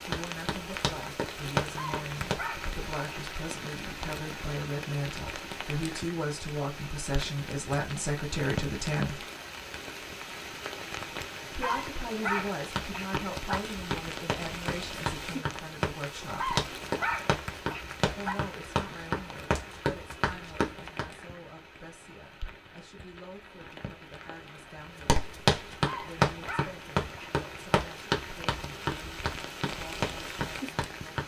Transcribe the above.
You will not think of black, when he was in mourning. The black was presently covered by a red mantle, for he too was to walk in procession as Latin secretary to the 10. Preoccupied as he was, he could not help pausing a moment in admiration as he came in front of the workshop. Oh no, it's not my own work, but it's fine work and also of Brescia. I should be loath for it to cover the hardness down here. When you expect it,